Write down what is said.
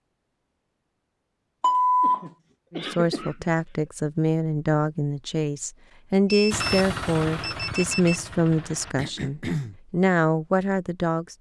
Resourceful tactics of man and dog in the chase, and is, therefore, dismissed from the discussion. Now, what are the dogs